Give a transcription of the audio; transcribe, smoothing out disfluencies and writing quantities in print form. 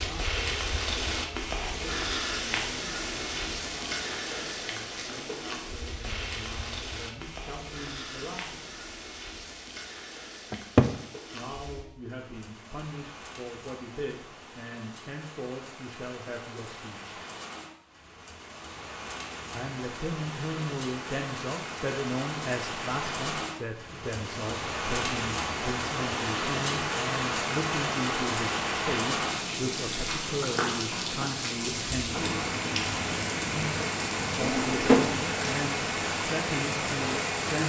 Now you have been punished for what you did, and henceforth you shall have your speech. I am Lieutenant Colonel Denisov, better known as Vaska, said Denisov, pressing his hand to Lieutenant and looking into his face with a particularly kindly attention. Obviously, and stepping to